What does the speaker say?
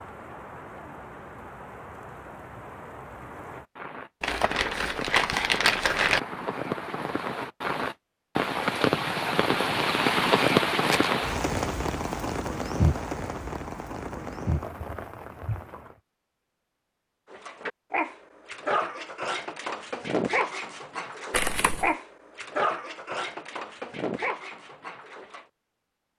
(no speech)